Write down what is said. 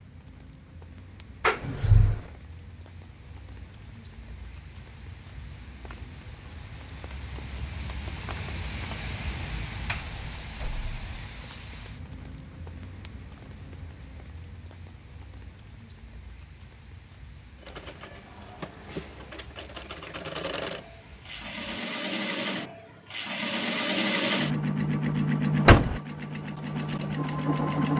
(no speech)